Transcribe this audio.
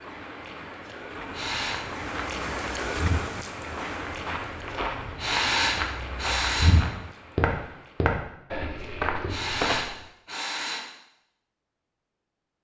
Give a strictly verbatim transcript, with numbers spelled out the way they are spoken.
(no speech)